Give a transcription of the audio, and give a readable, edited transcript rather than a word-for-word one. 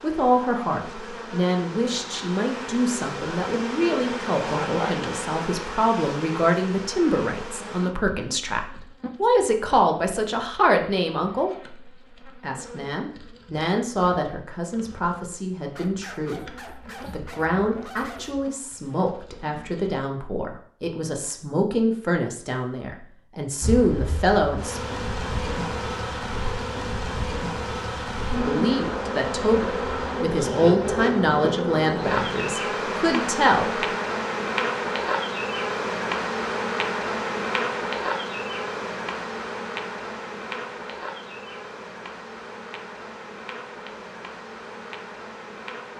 with all her heart. Nan wished she might do something that would really help Uncle Henry solve his problem regarding the timber rights on the Perkins tract. "Why is it called by such a hard name, Uncle?" asked Nan. Nan saw that her cousin's prophecy had been true. The ground actually smoked after the downpour. It was a smoking furnace down there, and soon the fellows believed that Toby, with his old-time knowledge of land boundaries, could tell